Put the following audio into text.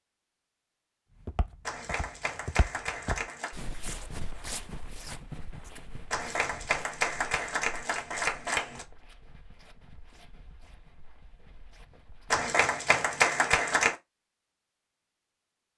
(no speech)